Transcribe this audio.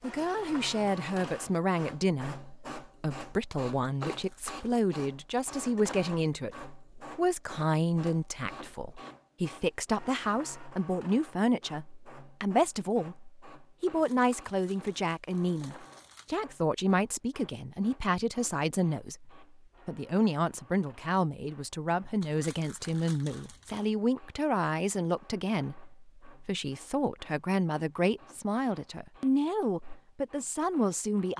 The girl who shared Herbert's meringue at dinner, a brittle one which exploded just as he was getting into it, was kind and tactful. He fixed up the house and bought new furniture. And best of all, he bought nice clothing for Jack and Nina. Jack thought she might speak again, and he patted her sides and nose. But the only answer Brindle Cow made was to rub her nose against him and moo. Sally winked her eyes and looked again, for she thought her grandmother Great smiled at her. No, but the sun will soon be